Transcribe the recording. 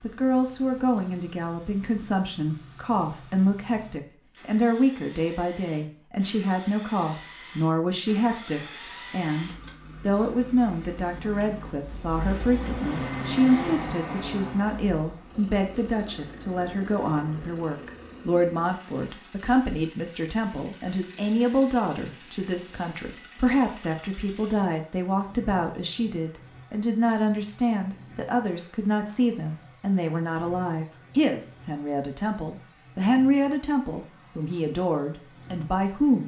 The girls who are going into galloping consumption cough and look hectic, and are weaker day by day, and she had no cough, nor was she hectic, and, though it was known that Dr. Redcliffe saw her frequently, she insisted that she was not ill, and begged the Duchess to let her go on with her work. Lord Montfort accompanied Mr. Temple and his amiable daughter to this country. Perhaps after people died they walked about as she did, and did not understand that others could not see them, and they were not alive. His Henrietta Temple, the Henrietta Temple whom he adored, and by whom